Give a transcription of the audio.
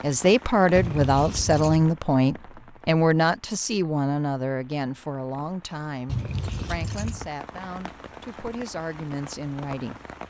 as they parted without settling the point, and were not to see one another again for a long time, Franklin sat down to put his arguments in writing.